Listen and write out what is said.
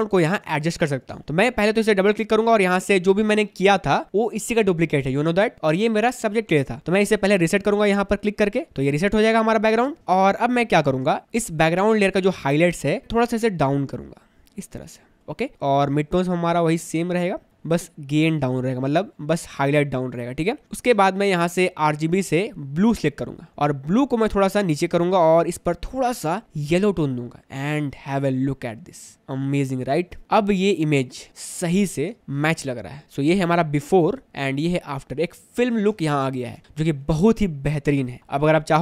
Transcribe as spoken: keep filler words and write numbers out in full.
को यहाँ एडजस्ट कर सकता हूँ। तो मैं पहले तो इसे डबल क्लिक करूंगा और यहाँ से जो भी मैंने किया था वो इसी का डुप्लीकेट है, यू नो दैट। और ये मेरा सब्जेक्ट लेयर था, तो मैं इसे पहले रिसेट करूंगा यहाँ पर क्लिक करके, तो ये रिसेट हो जाएगा हमारा बैकग्राउंड। और अब मैं क्या करूंगा, इस बैकग्राउंड लेयर का जो हाईलाइट्स है थोड़ा सा इसे डाउन करूंगा इस तरह से, ओके। और मिड टोन्स हमारा वही सेम रहेगा, बस गेन डाउन रहेगा, मतलब बस हाईलाइट डाउन रहेगा, ठीक है। उसके बाद मैं यहाँ से आरजीबी से ब्लू सिलेक्ट करूंगा और ब्लू को मैं थोड़ा सा नीचे करूंगा और इस पर थोड़ा सा येलो टोन दूंगा and have a look at this, amazing right. अब ये इमेज सही से मैच लग रहा है। सो so ये है हमारा बिफोर एंड ये है आफ्टर, एक फिल्म लुक यहाँ आ गया है जो कि बहुत ही बेहतरीन है। अब अगर आप चाहो